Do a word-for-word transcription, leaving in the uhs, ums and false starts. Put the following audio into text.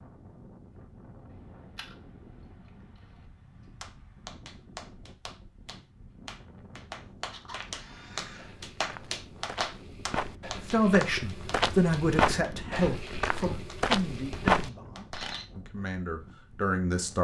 Salvation. Then I would accept help from Indy Dunbar. Commander, during this start